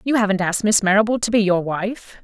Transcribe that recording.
You haven't asked Miss Marable to be your wife.